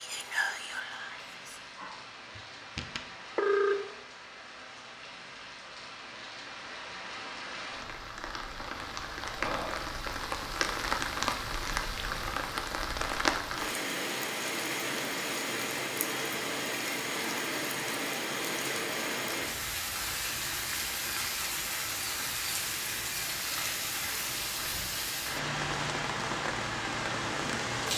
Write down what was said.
(no speech)